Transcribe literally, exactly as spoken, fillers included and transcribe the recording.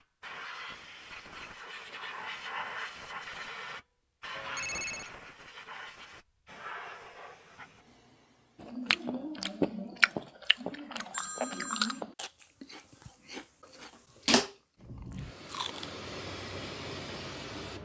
(no speech)